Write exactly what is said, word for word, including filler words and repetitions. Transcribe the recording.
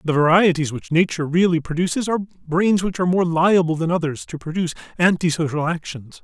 The varieties which nature really produces are brains which are more liable than others to produce antisocial actions.